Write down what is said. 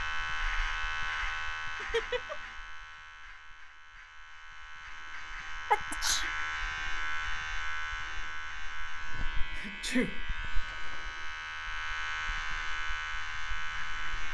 Two.